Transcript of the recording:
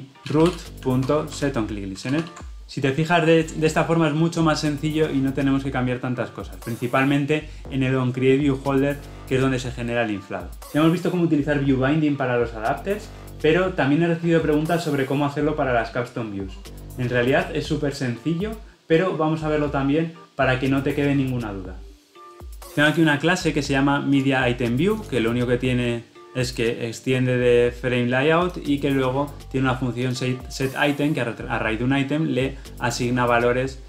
root.setOnClickList. Si te fijas de esta forma es mucho más sencillo y no tenemos que cambiar tantas cosas, principalmente en el onCreateViewHolder, que es donde se genera el inflado. Ya hemos visto cómo utilizar ViewBinding para los adapters, pero también he recibido preguntas sobre cómo hacerlo para las Capstone Views. En realidad es súper sencillo, pero vamos a verlo también para que no te quede ninguna duda. Tengo aquí una clase que se llama MediaItemView, que lo único que tiene es que extiende de FrameLayout y que luego tiene una función setItem que a raíz de un item le asigna valores